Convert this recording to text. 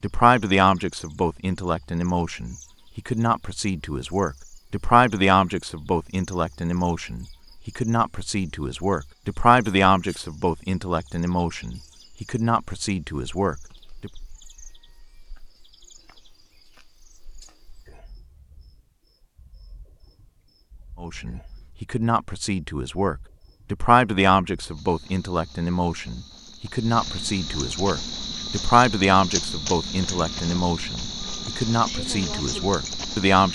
Deprived of the objects of both intellect and emotion, he could not proceed to his work. Deprived of the objects of both intellect and emotion, he could not proceed to his work. Deprived of the objects of both intellect and emotion, he could not proceed to his work. He could not proceed to his work. Deprived of the objects of both intellect and emotion, he could not proceed to his work. Deprived of the objects of both intellect and emotion, he could not proceed to his work.